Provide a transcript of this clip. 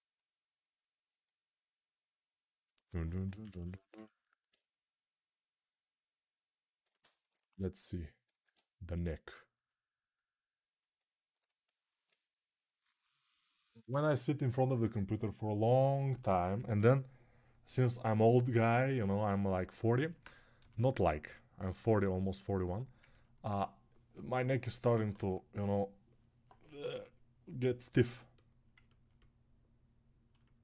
Let's see. The neck. When I sit in front of the computer for a long time, and then since I'm old guy, you know, I'm like 40, not like, I'm 40, almost 41, my neck is starting to, you know, get stiff.